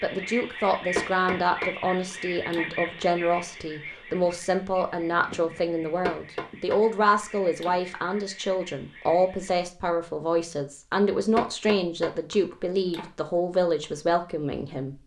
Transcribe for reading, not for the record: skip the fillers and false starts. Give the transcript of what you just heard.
but the Duke thought this grand act of honesty and of generosity the most simple and natural thing in the world. The old rascal, his wife, and his children all possessed powerful voices, and it was not strange that the Duke believed the whole village was welcoming him.